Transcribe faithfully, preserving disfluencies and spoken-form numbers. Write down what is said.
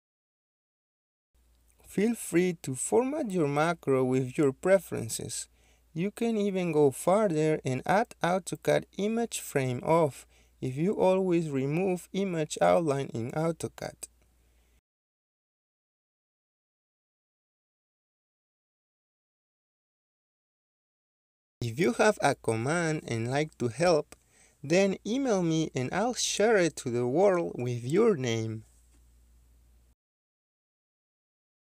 Feel free to format your macro with your preferences. You can even go farther and add AutoCAD image frame off if you always remove image outline in AutoCAD. If you have a command and like to help, then email me and I'll share it to the world with your name.